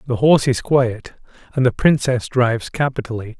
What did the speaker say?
The horse is quiet, and the princess drives capitally.